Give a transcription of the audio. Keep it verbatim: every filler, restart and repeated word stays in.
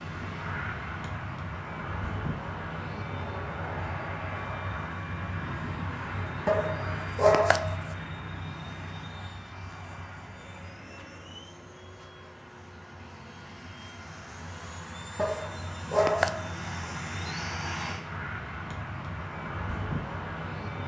(no speech)